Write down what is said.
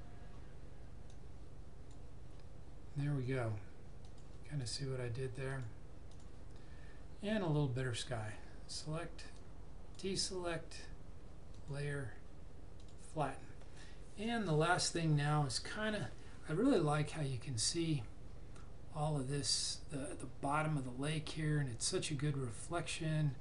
There we go. Kind of see what I did there. And a little bitter sky. Select, deselect, layer, flatten. And the last thing now is kind of, I really like how you can see all of this, the bottom of the lake here, and it's such a good reflection.